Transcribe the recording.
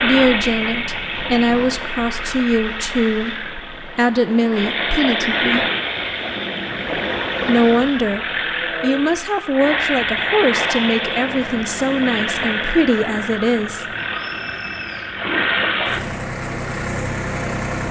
"Dear Janet, and I was cross to you too," added Milly penitently. "No wonder. You must have worked like a horse to make everything so nice and pretty as it is."